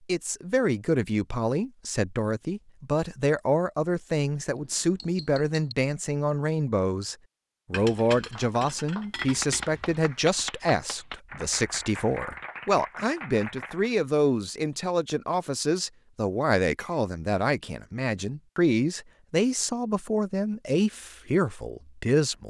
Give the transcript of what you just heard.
"It's very good of you, Polly," said Dorothy, "but there are other things that would suit me better than dancing on rainbows." Rovard Javasan, he suspected, had just asked the 64. "Well, I've been to 3 of those intelligent offices, though why they call them that I can't imagine. Trees, they saw before them a fearful, dismal